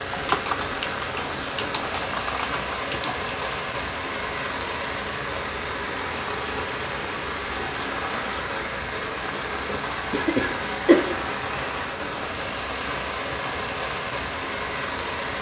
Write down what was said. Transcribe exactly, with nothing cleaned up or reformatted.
(no speech)